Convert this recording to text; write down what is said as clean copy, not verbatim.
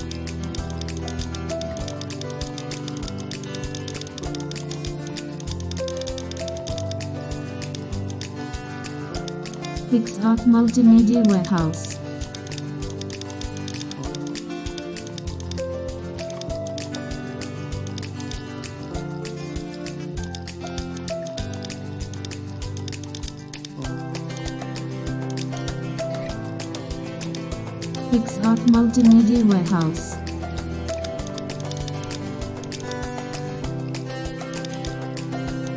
PixArt Multimedia Warehouse. PixArt Multimedia Warehouse.